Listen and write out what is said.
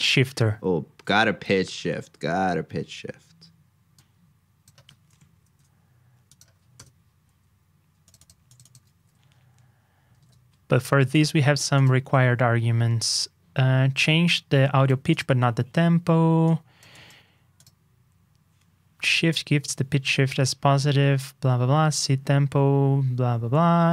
shifter. Oh, gotta pitch shift. Gotta pitch shift. But for this, we have some required arguments. Change the audio pitch, but not the tempo. Shift gives the pitch shift as positive, blah, blah, blah. See tempo, blah, blah, blah.